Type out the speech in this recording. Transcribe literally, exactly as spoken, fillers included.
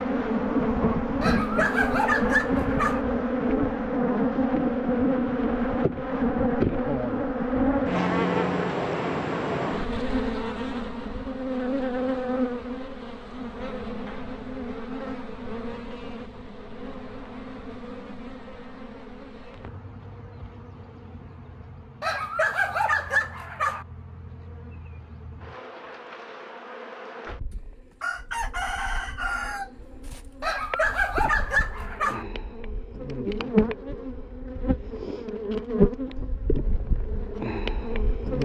(no speech)